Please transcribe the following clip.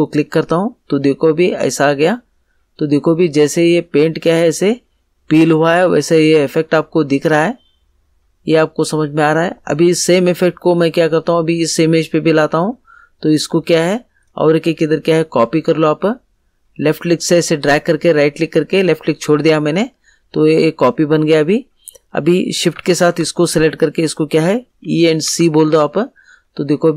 को क्लिक करता हूँ तो देखो भी ऐसा आ गया। तो देखो भी जैसे ये पेंट क्या है ऐसे पील हुआ है वैसे ये इफेक्ट आपको दिख रहा है, ये आपको समझ में आ रहा है। अभी इस सेम इफेक्ट को मैं क्या करता हूँ, अभी इस इमेज पे भी लाता हूँ। तो इसको क्या है और एक इधर क्या है कॉपी कर लो आप, लेफ्ट क्लिक से ऐसे ड्रैग करके राइट क्लिक करके लेफ्ट क्लिक छोड़ दिया मैंने, तो ये कॉपी बन गया। अभी शिफ्ट के साथ इसको सेलेक्ट करके इसको क्या है E एंड C बोल दो आप। तो देखो